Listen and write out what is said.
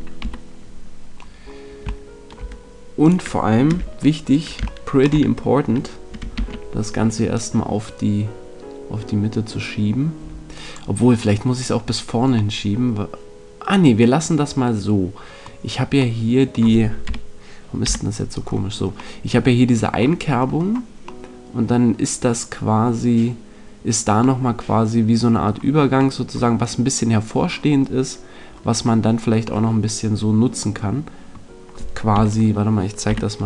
Und vor allem, wichtig, pretty important, das Ganze erstmal auf die Mitte zu schieben. Obwohl, vielleicht muss ich es auch bis vorne hinschieben. Ah ne, wir lassen das mal so. Ich habe ja hier die... Warum ist denn das jetzt so komisch so? Ich habe ja hier diese Einkerbung und dann ist das quasi... Ist da nochmal quasi wie so eine Art Übergang sozusagen, was ein bisschen hervorstehend ist, was man dann vielleicht auch noch ein bisschen so nutzen kann. Quasi, warte mal, ich zeige das mal.